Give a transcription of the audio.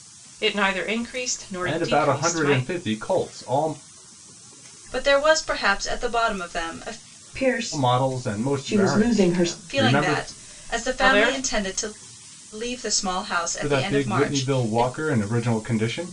It neither increased nor decreased. And about 150 colts, all. But there was perhaps at the bottom of them a Pierce models and most she was losing her feeling that, as the family intended to leave the small house at the end of March. That big Whitneyville Walker in original condition?